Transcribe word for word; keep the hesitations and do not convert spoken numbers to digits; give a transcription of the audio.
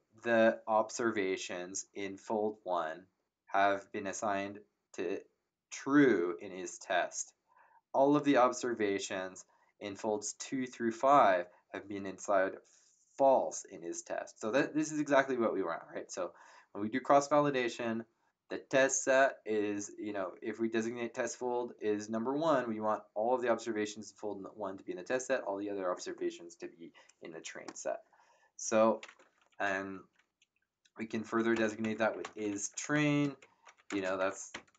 the observations in fold one have been assigned to true in his test. All of the observations in folds two through five have been assigned false in his test. So that this is exactly what we want, right? So when we do cross-validation, the test set is, you know, if we designate test fold is number one, we want all of the observations in fold one to be in the test set, all the other observations to be in the train set. So um, we can further designate that with is train. You know, that's